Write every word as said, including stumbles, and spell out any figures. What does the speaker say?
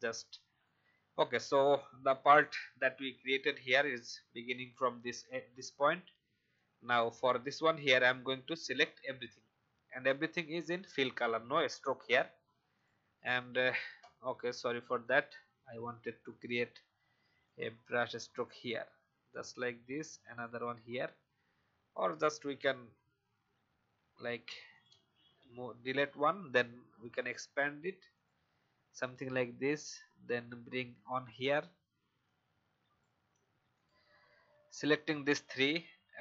just okay. So the part that we created here is beginning from this at this point. Now for this one here I am going to select everything, and everything is in fill color, no stroke here. And uh, okay, sorry for that, I wanted to create a brush stroke here, just like this, another one here, or just we can like delete one, then we can expand it something like this, then bring on here, selecting these three